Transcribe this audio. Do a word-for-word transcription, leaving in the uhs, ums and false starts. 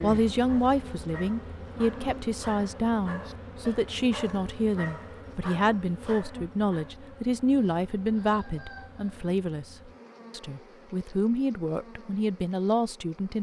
While his young wife was living, he had kept his sighs down, so that she should not hear them, but he had been forced to acknowledge that his new life had been vapid and flavourless. With whom he had worked when he had been a law student in